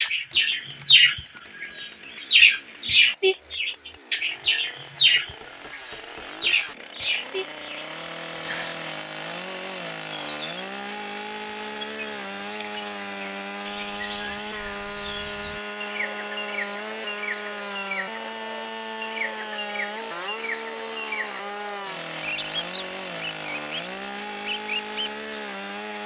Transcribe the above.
(no speech)